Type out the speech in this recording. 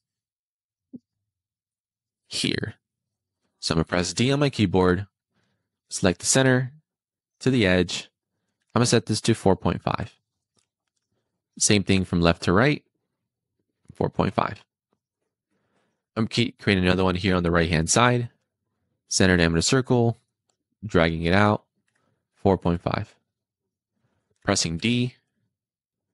here. So I'm going to press D on my keyboard, select the center to the edge. I'm going to set this to 4.5. Same thing from left to right, 4.5. I'm creating another one here on the right-hand side. Center name in a circle, dragging it out, 4.5. Pressing D,